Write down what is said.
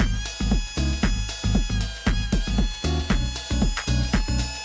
(no speech)